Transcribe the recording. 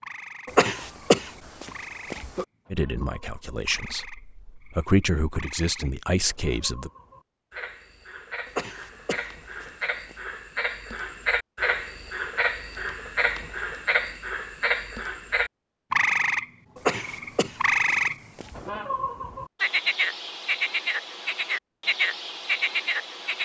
In my calculations, a creature who could exist in the ice caves of the...